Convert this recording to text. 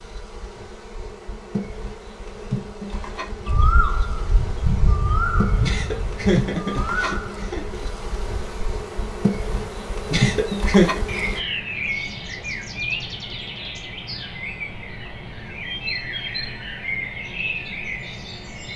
(no speech)